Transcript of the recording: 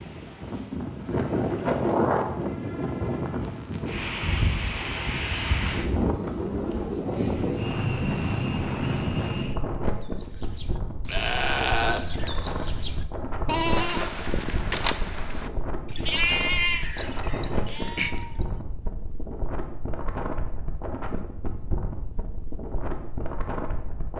(no speech)